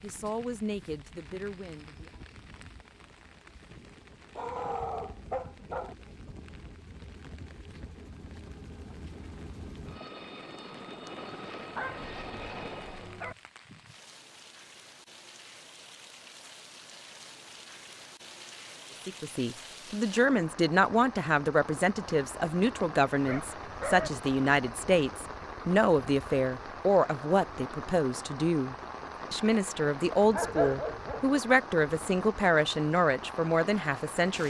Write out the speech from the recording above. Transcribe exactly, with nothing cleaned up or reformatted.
His soul was naked to the bitter wind. Secrecy. The Germans did not want to have the representatives of neutral governments, such as the United States, know of the affair or of what they proposed to do. Minister of the old school, who was rector of a single parish in Norwich for more than half a century.